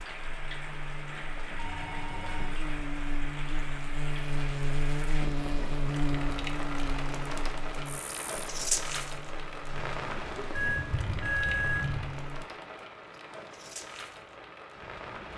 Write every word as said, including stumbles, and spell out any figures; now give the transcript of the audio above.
(no speech)